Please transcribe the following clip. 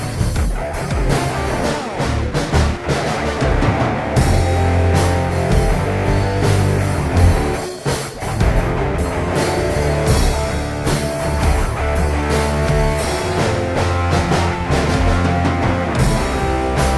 (no speech)